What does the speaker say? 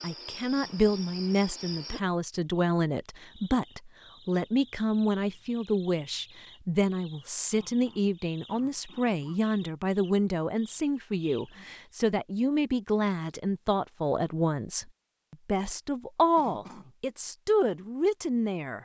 I cannot build my nest in the palace to dwell in it, but let me come when I feel the wish. Then I will sit in the evening on the spray yonder by the window and sing for you, so that you may be glad and thoughtful at once." Best of all, it stood written there.